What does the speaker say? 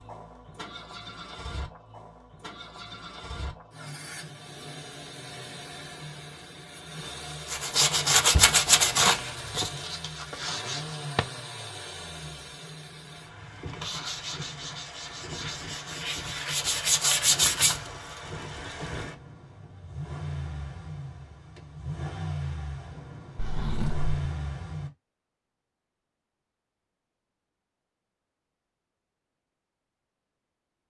(no speech)